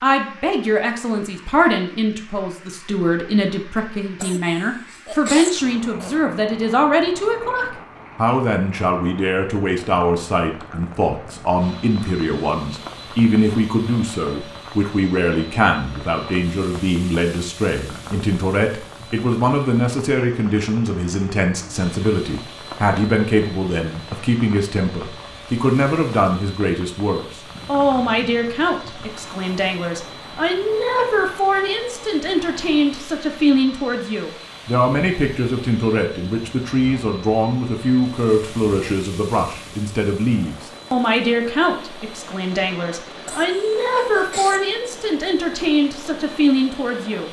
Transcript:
I beg your excellency's pardon, interposed the steward in a deprecating manner, for venturing to observe that it is already 2 o'clock. How then shall we dare to waste our sight and thoughts on inferior ones, even if we could do so, which we rarely can without danger of being led astray? In Tintoret, it was one of the necessary conditions of his intense sensibility. Had he been capable then of keeping his temper, he could never have done his greatest works. Oh, my dear Count, exclaimed Danglars, I never for an instant entertained such a feeling towards you. There are many pictures of Tintoret in which the trees are drawn with a few curved flourishes of the brush instead of leaves. Oh, my dear Count, exclaimed Danglars, I never for an instant entertained such a feeling towards you.